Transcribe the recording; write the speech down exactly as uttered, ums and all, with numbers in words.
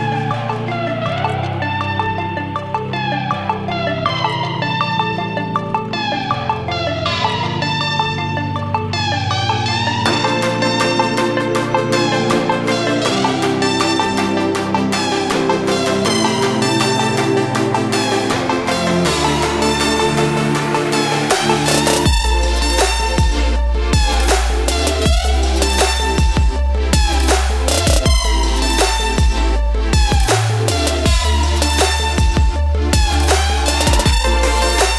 (no speech)